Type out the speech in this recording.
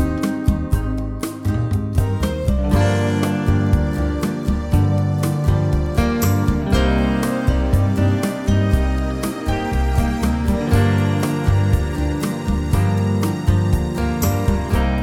(no speech)